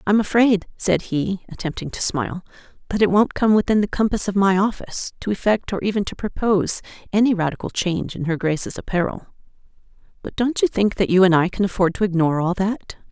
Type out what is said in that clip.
"I'm afraid," said he, attempting to smile, "that it won't come within the compass of my office to effect or even to propose any radical change in Her Grace's apparel." "But don't you think that you and I can afford to ignore all that?"